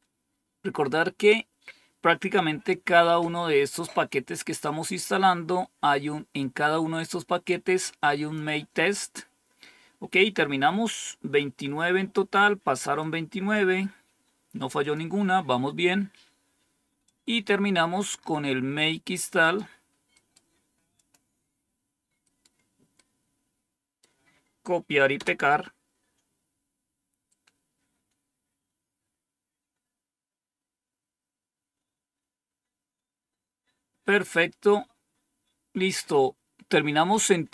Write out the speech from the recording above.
Recordar que prácticamente cada uno de estos paquetes que estamos instalando, en cada uno de estos paquetes hay un make test. Ok, terminamos 29 en total, pasaron 29, no falló ninguna, vamos bien. Y terminamos con el make install. Copiar y pegar. Perfecto. Listo. Terminamos en